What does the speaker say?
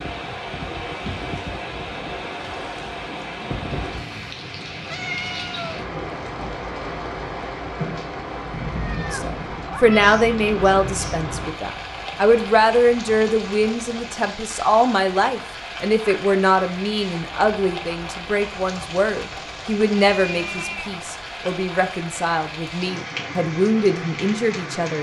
For now they may well dispense with that. I would rather endure the winds and the tempests all my life, and if it were not a mean and ugly thing to break one's word, he would never make his peace or be reconciled with me, had wounded and injured each other